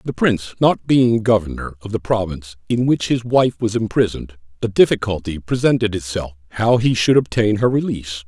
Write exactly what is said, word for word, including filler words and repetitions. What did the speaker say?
The prince not being governor of the province in which his wife was imprisoned, a difficulty presented itself how he should obtain her release.